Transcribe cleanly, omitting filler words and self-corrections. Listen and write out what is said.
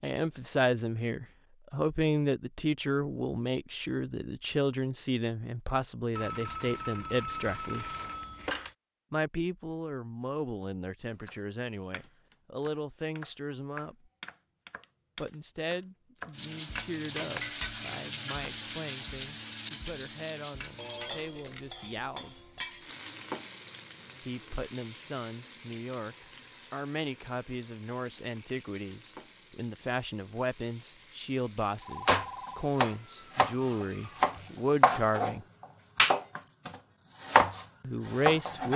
I emphasize them here, hoping that the teacher will make sure that the children see them and possibly that they state them abstractly. My people are mobile in their temperatures anyway. A little thing stirs them up. But instead, being cheered up by my explaining things, she put her head on the table and just yowled. The Putnam Sons, New York, are many copies of Norse antiquities in the fashion of weapons, shield bosses, coins, jewelry, wood carving, who raced with